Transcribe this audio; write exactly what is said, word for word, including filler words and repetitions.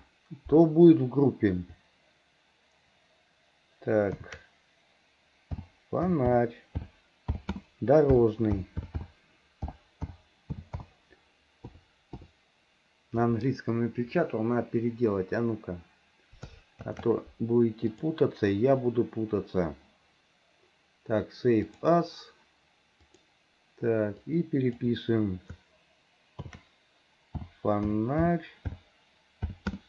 Кто будет в группе? Так. Фонарь. Дорожный. На английском напечатал, надо переделать. А ну-ка. А то будете путаться, и я буду путаться. Так, save as. Так, и переписываем. Фонарь.